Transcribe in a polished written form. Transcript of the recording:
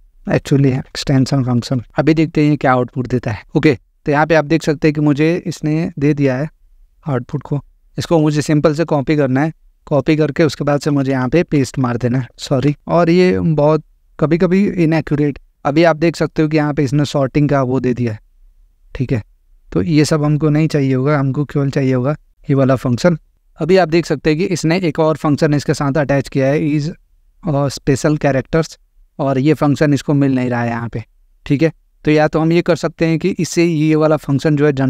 Actually extension function. अभी देखते हैं क्या आउटपुट देता है। ओके, तो यहाँ पे आप देख सकते हैं कि मुझे इसने दे दिया है आउटपुट को। इसको मुझे सिंपल से कॉपी करना है, कॉपी करके उसके बाद से मुझे यहाँ पे पेस्ट मार देना है। सॉरी, और ये बहुत कभी कभी इनएक्यूरेट। अभी आप देख सकते हो कि यहाँ पे इसने सॉर्टिंग का वो दे दिया है, ठीक है। तो ये सब हमको नहीं चाहिए होगा, हमको केवल चाहिए होगा ये वाला फंक्शन। अभी आप देख सकते हैं कि इसने एक और फंक्शन इसके साथ अटैच किया है, इज स्पेशल कैरेक्टर्स, और ये फंक्शन इसको मिल नहीं रहा है यहाँ पे, ठीक है। तो या तो हम ये कर सकते हैं कि इससे ये वाला फंक्शन जो है